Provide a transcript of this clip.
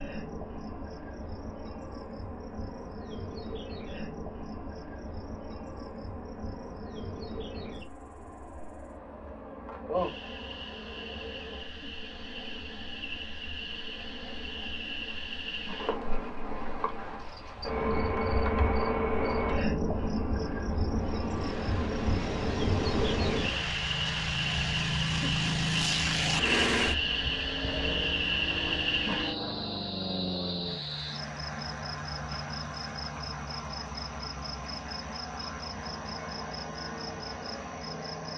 Whoa.